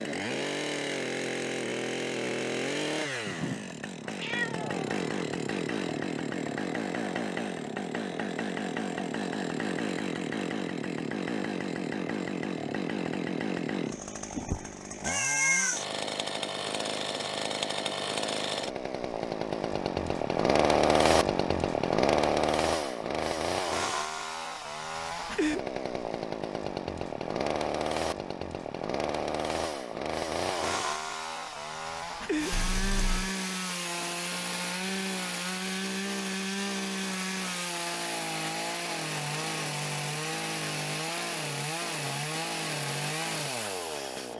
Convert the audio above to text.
(no speech)